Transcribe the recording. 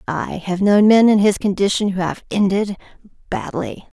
I have known men in his condition who have ended badly.